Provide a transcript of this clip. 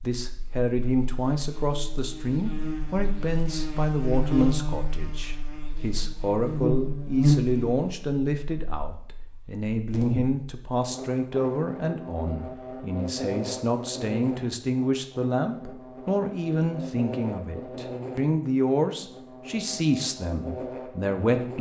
This carried him twice across the stream, where it bends by the waterman's cottage, his coracle easily launched and lifted out, enabling him to pass straight over and on, in his haste not staying to extinguish the lamp, nor even thinking of it. During the oars, she seized them, their wet